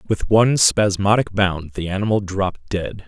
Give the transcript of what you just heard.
With one spasmodic bound, the animal dropped dead.